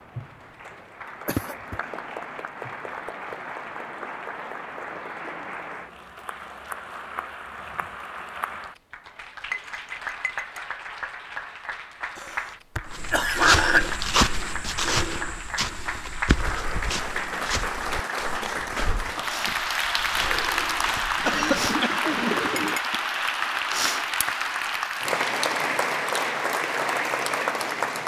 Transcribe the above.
(no speech)